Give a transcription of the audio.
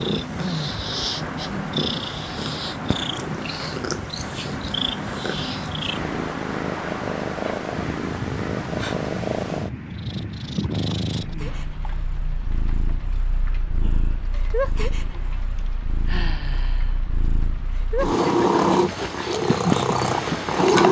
(no speech)